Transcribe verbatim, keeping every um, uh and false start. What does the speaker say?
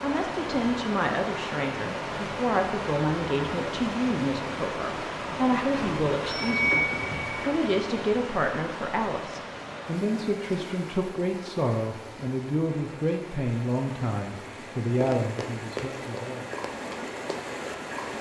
I must attend to my other stranger before I fulfill my engagement to you, Miss Cooper, and I hope you will excuse me. But it is to get a partner for Alice. And then Sir Tristram took great sorrow, and endured with great pain long time, for the arrow that he was hit with.